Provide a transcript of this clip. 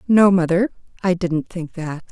No, Mother, I didn't think that.